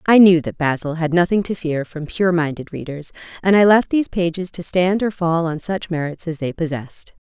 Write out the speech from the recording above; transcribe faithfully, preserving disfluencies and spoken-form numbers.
I knew that Basil had nothing to fear from pure-minded readers, and I left these pages to stand or fall on such merits as they possessed.